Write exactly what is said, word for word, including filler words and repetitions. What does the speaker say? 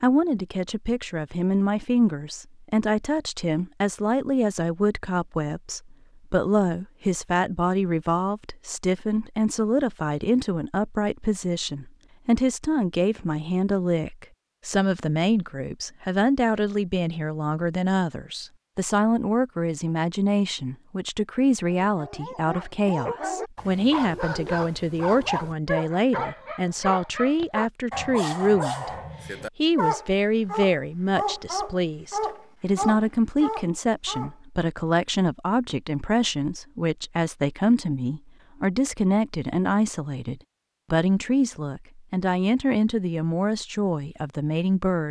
I wanted to catch a picture of him in my fingers, and I touched him as lightly as I would cobwebs. But lo, his fat body revolved, stiffened, and solidified into an upright position, and his tongue gave my hand a lick. Some of the main groups have undoubtedly been here longer than others. The silent worker is imagination, which decrees reality out of chaos. When he happened to go into the orchard one day later and saw tree after tree ruined, he was very, very much displeased. It is not a complete conception, but a collection of object impressions which, as they come to me, are disconnected and isolated. Budding trees look, and I enter into the amorous joy of the mating bird.